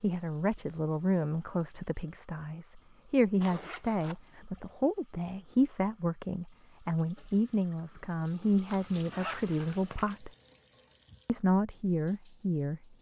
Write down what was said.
He had a wretched little room close to the pigsties. Here he had to stay, but the whole day he sat working, and when evening was come, he had made a pretty little pot. He's not here, here,